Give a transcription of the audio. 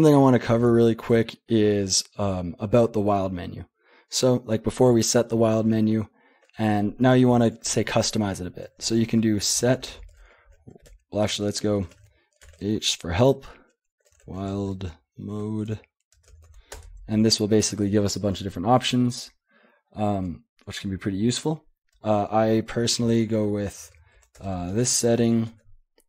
thing I want to cover really quick is about the wild menu. So like before we set the wild menu, and now you want to say customize it a bit. So you can do set, well actually let's go H for help, wild mode, and this will basically give us a bunch of different options, which can be pretty useful. I personally go with this setting,